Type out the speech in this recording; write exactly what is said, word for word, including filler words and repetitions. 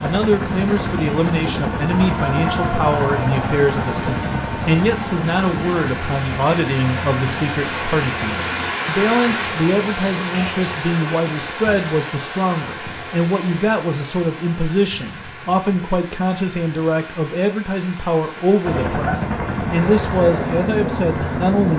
Another clamors for the elimination of enemy financial power in the affairs of this country, and yet says not a word upon the auditing of the secret party funds. To balance, the advertising interest being wider spread was the stronger, and what you got was a sort of imposition, often quite conscious and direct, of advertising power over the press. And this was, as I have said, not only